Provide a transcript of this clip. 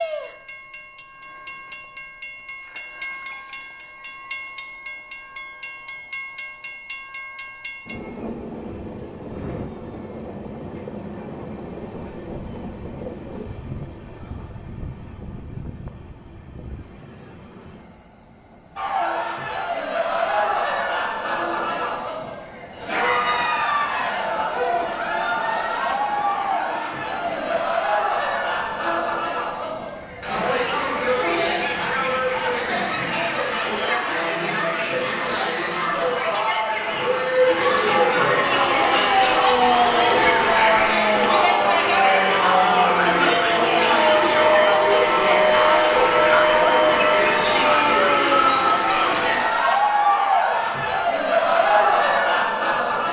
(no speech)